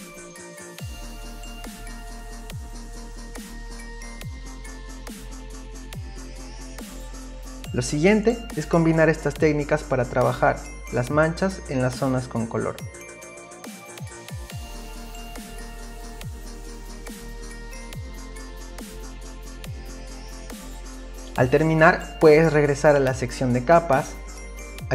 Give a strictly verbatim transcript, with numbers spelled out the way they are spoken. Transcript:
Lo siguiente es combinar estas técnicas para trabajar las manchas en las zonas con color. Al terminar, puedes regresar a la sección de capas,